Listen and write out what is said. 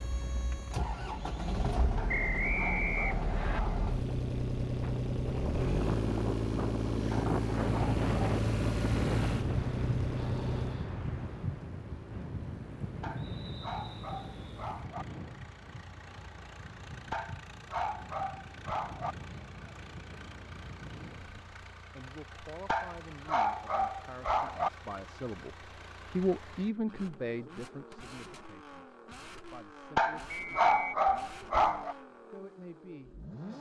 Will qualify the meaning of an entire sentence by a syllable. He will even convey different significations by the simplest, though it may be